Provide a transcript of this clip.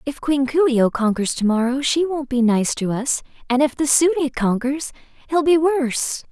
If Queen Kuyo conquers tomorrow, she won't be nice to us, and if the Surya conquers, he'll be worse.